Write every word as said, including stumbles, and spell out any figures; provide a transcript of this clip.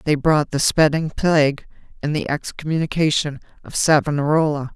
They brought the spitting plague and the excommunication of Savonarola.